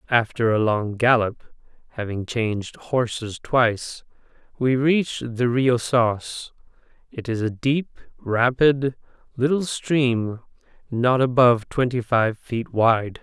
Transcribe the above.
After a long gallop, having changed horses twice, we reach the Rio Sauce. It is a deep, rapid, little stream not above 25 feet wide.